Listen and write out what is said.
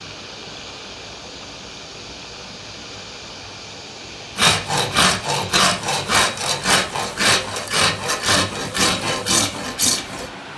(no speech)